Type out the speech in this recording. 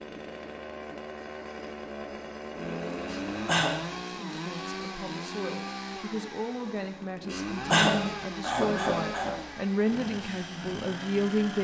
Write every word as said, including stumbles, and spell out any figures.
Influence upon the soil, because all organic matters contaminate are destroyed by it and rendered incapable of yielding